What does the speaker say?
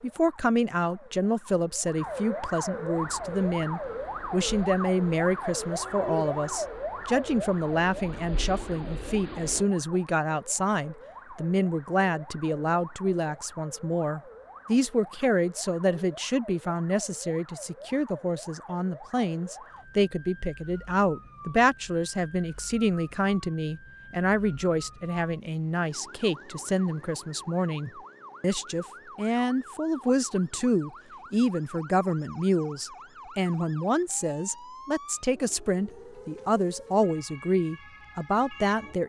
Before coming out, General Phillips said a few pleasant words to the men, wishing them a Merry Christmas for all of us. Judging from the laughing and shuffling of feet as soon as we got outside, the men were glad to be allowed to relax once more. These were carried so that if it should be found necessary to secure the horses on the plains, they could be picketed out. The bachelors have been exceedingly kind to me, and I rejoiced at having a nice cake to send them Christmas morning. Mischief, and full of wisdom too, even for government mules. And when one says, "Let's take a sprint," the others always agree. About that there